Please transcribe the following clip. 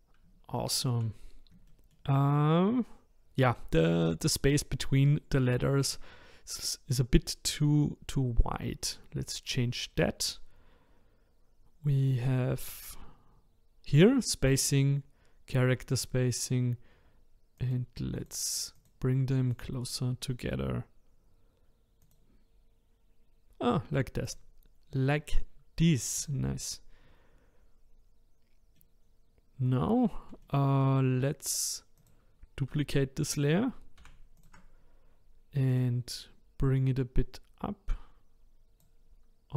Awesome. Yeah, the space between the letters is a bit too wide. Let's change that. We have here spacing, character spacing, and let's bring them closer together. Ah, like this. Like this. Nice. Now let's duplicate this layer and bring it a bit up